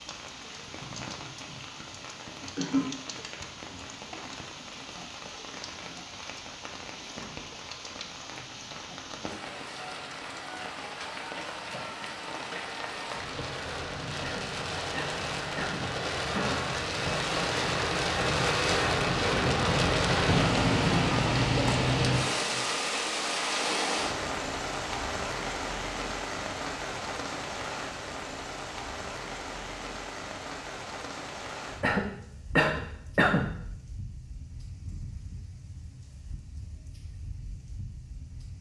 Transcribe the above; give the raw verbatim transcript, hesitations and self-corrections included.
(no speech)